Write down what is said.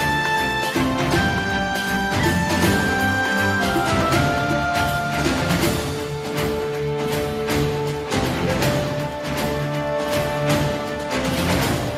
(no speech)